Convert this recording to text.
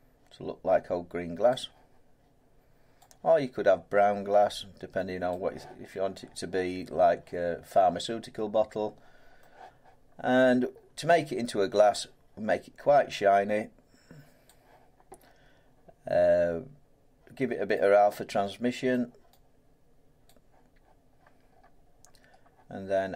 to look like old green glass. Or you could have brown glass, depending on what, if you want it to be like a pharmaceutical bottle. And to make it into a glass, make it quite shiny. Give it a bit of alpha transmission. And then